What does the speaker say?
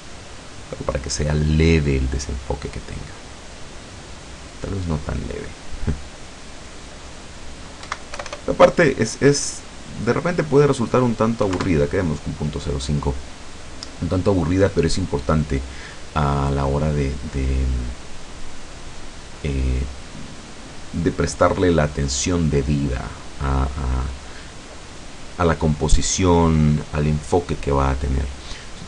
pero para que sea leve el desenfoque que tenga. Tal vez no tan leve. La parte de repente puede resultar un tanto aburrida, quedemos con .05, un tanto aburrida, pero es importante a la hora de prestarle la atención debida a la composición, al enfoque que va a tener.